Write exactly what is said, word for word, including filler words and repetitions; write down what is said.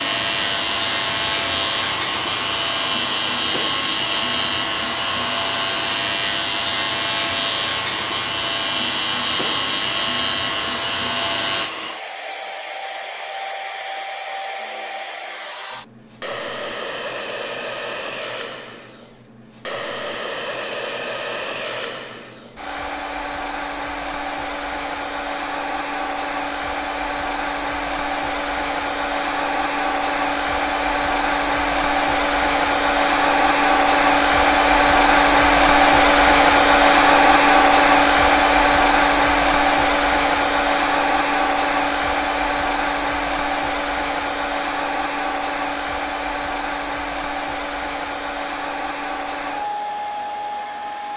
(no speech)